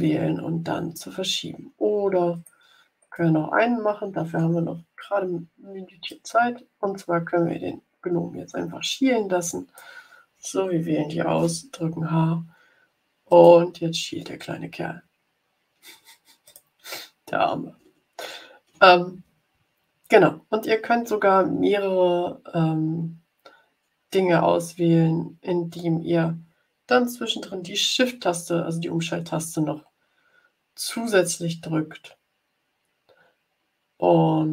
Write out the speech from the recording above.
wählen und dann zu verschieben. Oder können auch einen machen, dafür haben wir noch gerade ein Minütchen Zeit. Und zwar können wir den Gnom jetzt einfach schielen lassen. So, wir wählen die aus, drücken H und jetzt schielt der kleine Kerl. Der Arme. Genau, und ihr könnt sogar mehrere Dinge auswählen, indem ihr dann zwischendrin die Shift-Taste, also die Umschalttaste noch zusätzlich drückt. Und